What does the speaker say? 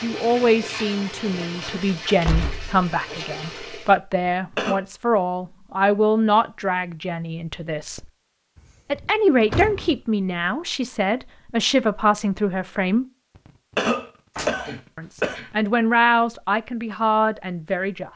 You always seem to me to be Jenny come back again. But there, once for all, I will not drag Jenny into this." "At any rate, don't keep me now," she said, a shiver passing through her frame. "And when roused, I can be hard and very just.